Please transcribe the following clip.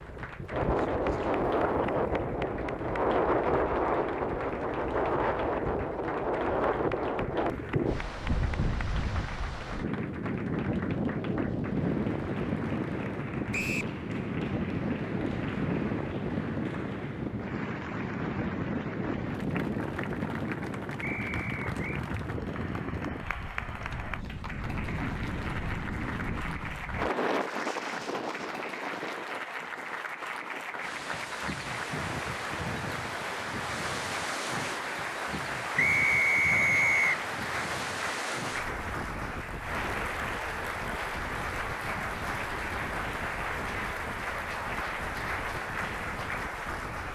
(no speech)